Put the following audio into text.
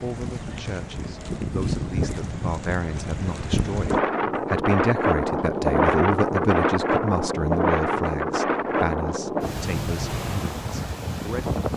All the churches, those at least that the barbarians had not destroyed, had been decorated that day with all that the villagers could muster in the way of flags, banners, tapers, and wreaths. Already